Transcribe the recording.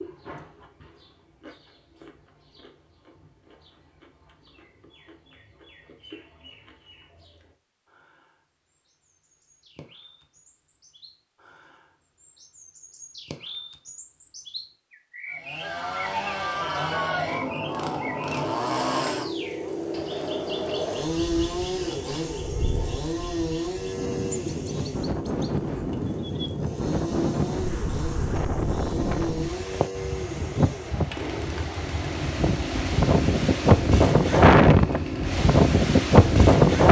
(no speech)